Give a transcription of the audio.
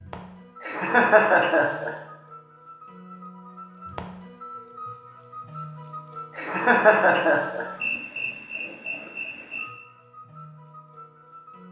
(no speech)